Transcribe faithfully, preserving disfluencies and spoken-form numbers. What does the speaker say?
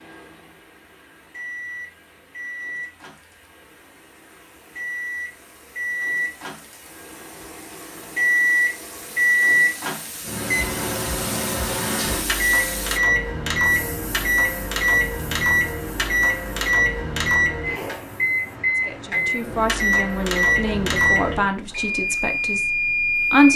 Frightened young women fleeing before a band of cheated spectres